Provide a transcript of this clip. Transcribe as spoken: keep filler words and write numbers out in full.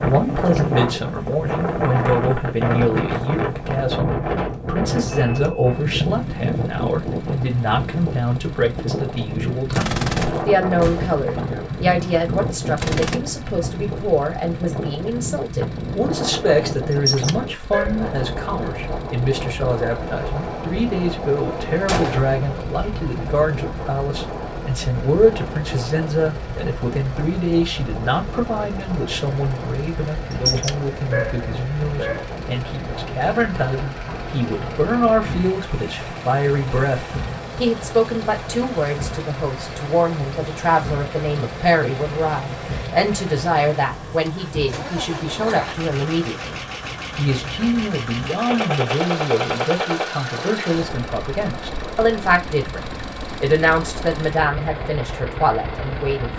One pleasant midsummer morning, when Bobo had been nearly a year at the castle, Princess Zenza overslept half an hour and did not come down to breakfast at the usual time. The unknown colored. The idea at once struck him that he was supposed to be poor and was being insulted. One suspects that there is as much fun as commerce in Mister Shaw's advertisement. Three days ago, a terrible dragon alighted in the gardens of the palace and sent word to Princess Zenza that if within three days she did not provide him with someone brave enough to go home with him and cook his meals and keep his cavern tidy, he would burn our fields with his fiery breath. He had spoken but two words to the host to warn him that a traveler of the name of Perry would arrive, and to desire that, when he did, he should be shown up to him immediately. He is genial beyond the ability of a controversialist and propagandist. Well, in fact, did ring. It announced that Madame had finished her toilette and waited